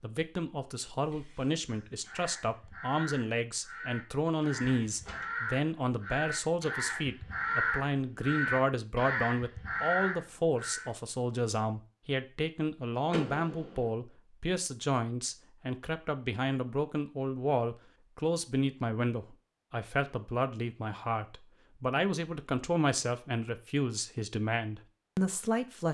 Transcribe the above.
The victim of this horrible punishment is trussed up, arms and legs, and thrown on his knees. Then on the bare soles of his feet, a pliant green rod is brought down with all the force of a soldier's arm. He had taken a long bamboo pole, pierced the joints, and crept up behind a broken old wall close beneath my window. I felt the blood leave my heart, but I was able to control myself and refuse his demand. The slight flush